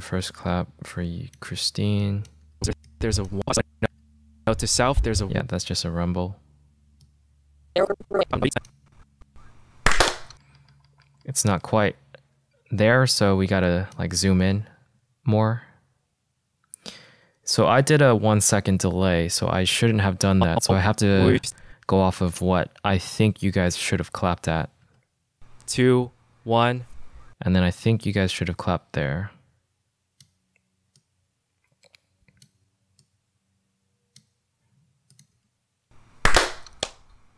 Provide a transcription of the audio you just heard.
First clap for you, Christine. There's a out to south. There's a that's just a rumble. It's not quite there, so we gotta like zoom in more. So I did a 1 second delay, so I shouldn't have done that. So I have to go off of what I think you guys should have clapped at. 2, 1. And then I think you guys should have clapped there.